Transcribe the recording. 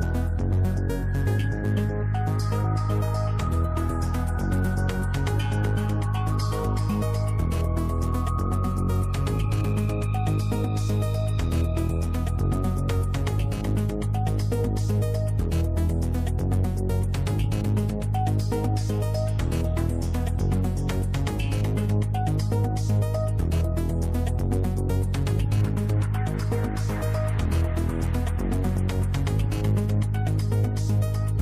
(no speech)